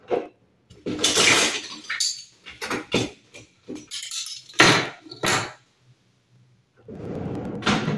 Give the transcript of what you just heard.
(no speech)